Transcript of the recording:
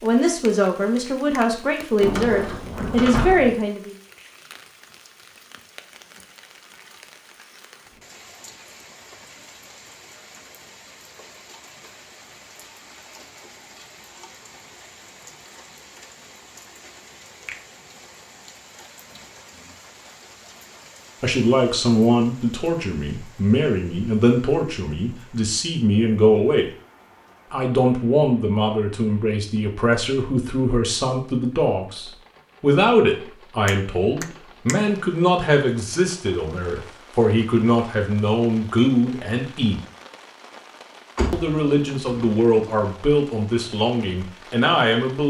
When this was over, Mr. Woodhouse gratefully observed, "It is very kind of you." I should like someone to torture me, marry me, and then torture me, deceive me, and go away. I don't want the mother to embrace the oppressor who threw her son to the dogs. Without it, I am told, man could not have existed on earth, for he could not have known good and evil. All the religions of the world are built on this longing, and I am a believer.